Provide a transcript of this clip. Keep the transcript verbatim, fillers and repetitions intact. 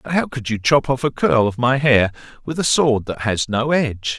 How could you chop off a curl of my hair with a sword that has no edge?